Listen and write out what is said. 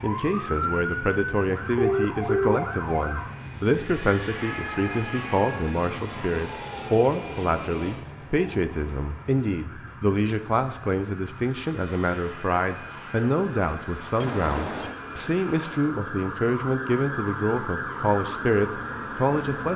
In cases where the predatory activity is a collective one, this propensity is frequently called the martial spirit, or, latterly, patriotism. Indeed, the leisure class claims the distinction as a matter of pride, and no doubt with some grounds. The same is true of the encouragement given to the growth of college spirit, college athletics,